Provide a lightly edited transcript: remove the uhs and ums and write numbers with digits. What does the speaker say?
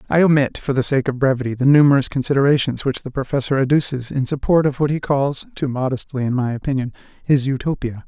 I omit, for the sake of brevity, the numerous considerations which the professor adduces in support of what he calls, too modestly in my opinion, his utopia.